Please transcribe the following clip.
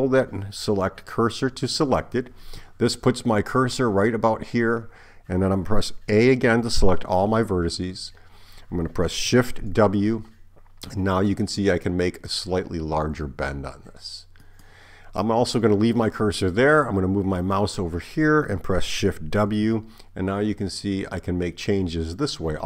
that and select cursor to selected. This puts my cursor right about here, and then I'm going to press A again to select all my vertices. I'm going to press Shift W, and now you can see I can make a slightly larger bend on this. I'm also going to leave my cursor there. I'm going to move my mouse over here and press Shift W, and now you can see I can make changes this way